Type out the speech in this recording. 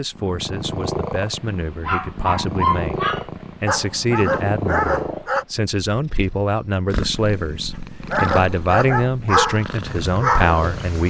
his forces was the best maneuver he could possibly make, and succeeded admirably, since his own people outnumbered the slavers, and by dividing them he strengthened his own power and weakened